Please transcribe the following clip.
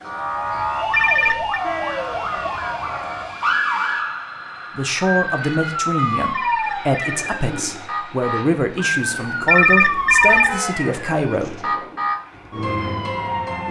The shore of the Mediterranean, at its apex, where the river issues from the corridor, stands the city of Cairo.